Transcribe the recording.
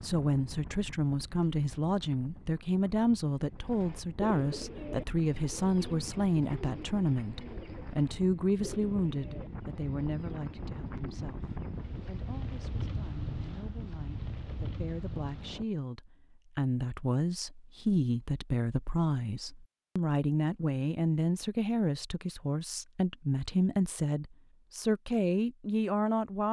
So when Sir Tristram was come to his lodging, there came a damsel that told Sir Darras that 3 of his sons were slain at that tournament, and 2 grievously wounded, that they were never like to help himself. And all this was done by a noble knight that bare the black shield, and that was he that bare the prize. Riding that way, and then Sir Gaheris took his horse, and met him, and said, Sir Kay, ye are not wise.